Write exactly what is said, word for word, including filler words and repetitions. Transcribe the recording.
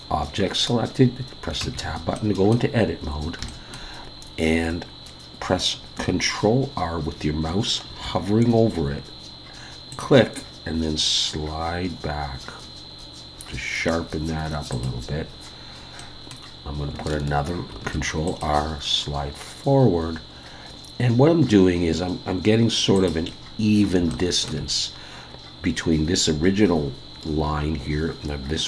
object selected, press the tab button to go into edit mode, and press control R with your mouse hovering over it. Click and then slide back to sharpen that up a little bit. I'm going to put another control R, slide forward, and what I'm doing is I'm, I'm getting sort of an even distance between this original line here and this